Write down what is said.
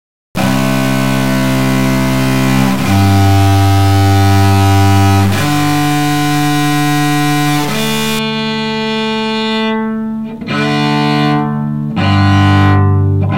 (no speech)